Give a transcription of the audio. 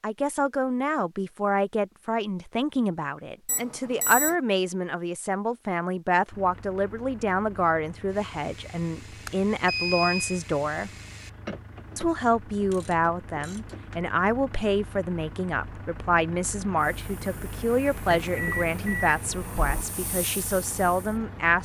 I guess I'll go now before I get frightened thinking about it." And to the utter amazement of the assembled family, Beth walked deliberately down the garden through the hedge and in at Lawrence's door. "This will help you about them, and I will pay for the making up," replied Mrs. March, who took peculiar pleasure in granting Beth's request because she so seldom asked